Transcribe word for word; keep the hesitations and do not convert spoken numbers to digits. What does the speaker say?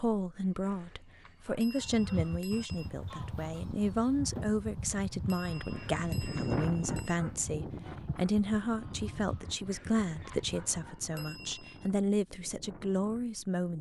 tall and broad, for English gentlemen were usually built that way, and Yvonne's overexcited mind went galloping on the wings of fancy, and in her heart she felt that she was glad that she had suffered so much, and then lived through such a glorious moment